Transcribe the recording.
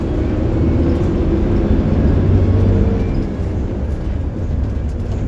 (no speech)